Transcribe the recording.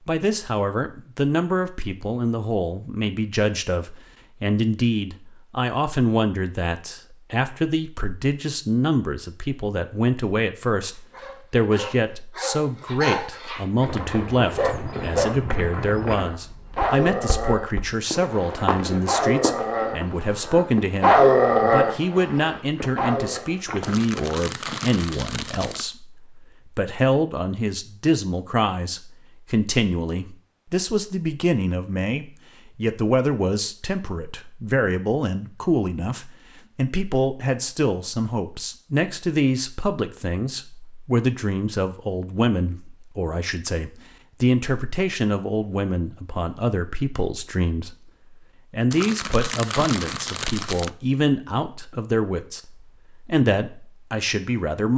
By this, however, the number of people in the whole may be judged of; and indeed I often wondered that, after the prodigious numbers of people that went away at first, there was yet so great a multitude left, as it appeared there was. I met this poor creature several times in the streets, and would have spoken to him, but he would not enter into speech with me or any one else, but held on his dismal cries continually. This was the beginning of May, yet the weather was temperate, variable, and cool enough, and people had still some hopes. Next to these public things were the dreams of old women, or I should say, the interpretation of old women upon other people's dreams, and these put abundance of people even out of their wits, and that I should be rather